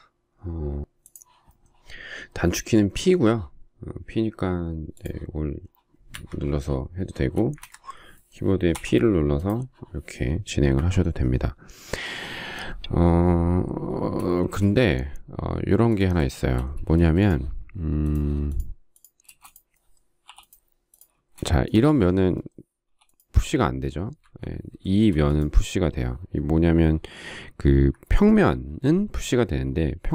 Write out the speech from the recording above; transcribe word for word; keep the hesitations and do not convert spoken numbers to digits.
어, 단축키는 P고요. 어, P니까 네, 이걸 눌러서 해도 되고, 키보드에 P를 눌러서 이렇게 진행을 하셔도 됩니다. 어, 근데 어, 이런 게 하나 있어요. 뭐냐면 음, 자, 이런 면은 푸시가 안 되죠. 네, 이 면은 푸시가 돼요. 이 뭐냐면 그 평면은 푸시가 되는데